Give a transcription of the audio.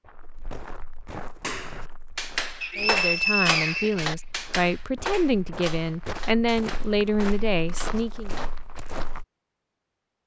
Save their time and feelings by pretending to give in and then later in the day sneaking